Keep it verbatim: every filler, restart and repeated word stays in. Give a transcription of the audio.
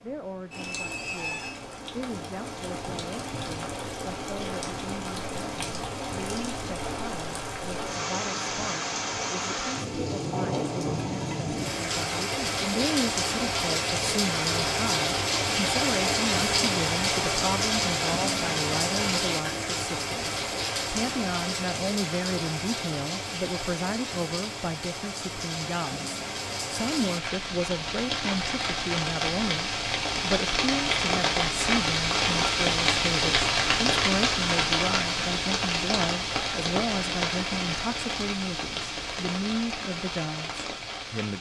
Their origins are obscure. It is doubtful if their ancestors, like those of the Indian Pharaohs, believed that fire, the vital spark, is the principle of life and is manifested in being the critical assuming with high consideration must be given to the problems involved by the wider mythological system. Pantheons not only varied in detail, but were presided over by different supreme gods. Sun worship was of great antiquity in Babylonia, but appears to have been seasoned in its early stages. Inspiration was derived by drinking blood as well as by drinking intoxicating liquids, the mead of the gods. In the